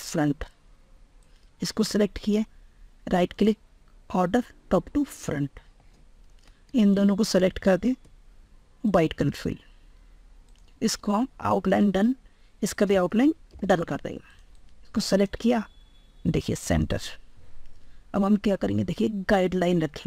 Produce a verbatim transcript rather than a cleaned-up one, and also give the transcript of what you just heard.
Front, इसको select किया, right click order top to front, इन दोनों को सेलेक्ट कर दें, वाइट कलर फिल, इसको हम आउटलाइन डन, इसका भी आउटलाइन डन कर देंगे। इसको सेलेक्ट किया, देखिए सेंटर। अब हम क्या करेंगे, देखिए गाइडलाइन रखें,